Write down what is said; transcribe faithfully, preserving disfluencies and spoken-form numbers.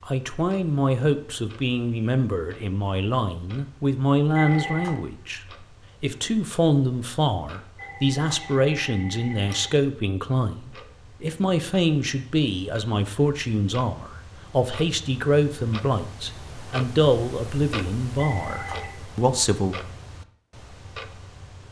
I twine my hopes of being remembered in my line with my land's language. If too fond and far, these aspirations in their scope incline. If my fame should be, as my fortunes are, of hasty growth and blight, and dull oblivion bar. Rossible.